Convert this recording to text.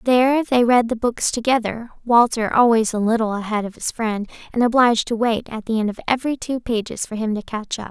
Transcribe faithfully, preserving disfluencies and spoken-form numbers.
There they read the books together, Walter always a little ahead of his friend and obliged to wait at the end of every two pages for him to catch up.